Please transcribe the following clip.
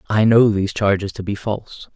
I know these charges to be false.